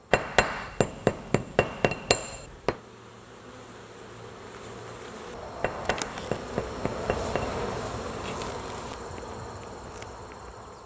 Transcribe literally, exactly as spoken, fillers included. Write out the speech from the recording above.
(no speech)